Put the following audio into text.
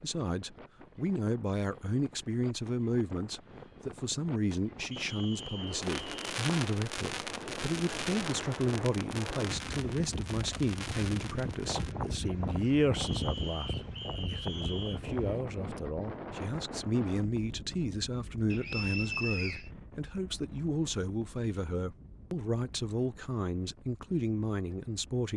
Besides, we know by our own experience of her movements that for some reason she shuns publicity, indirectly, but it would hold the struggling body in place till the rest of my scheme came into practice. It seemed years since I'd laughed, and yet it was only a few hours after all. She asks Mimi and me to tea this afternoon at Diana's Grove, and hopes that you also will favour her. All rights of all kinds, including mining and sporting,